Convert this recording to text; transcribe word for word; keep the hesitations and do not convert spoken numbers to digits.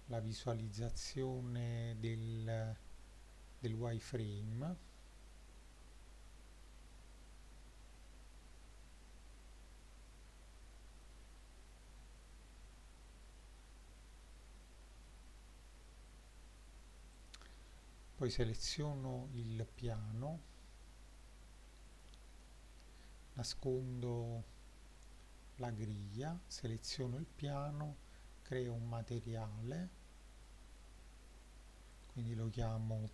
la visualizzazione del, del wireframe. Poi seleziono il piano, nascondo la griglia, seleziono il piano, creo un materiale, quindi lo chiamo